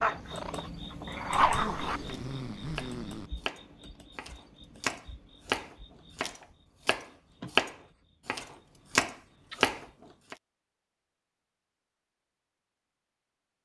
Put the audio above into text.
(no speech)